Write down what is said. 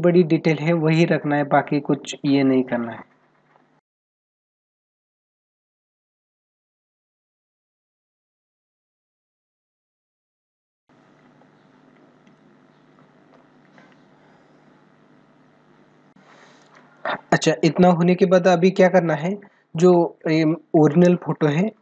बड़ी डिटेल है वही रखना है, बाकी कुछ ये नहीं करना है। अच्छा, इतना होने के बाद अभी क्या करना है, जो ओरिजिनल फोटो है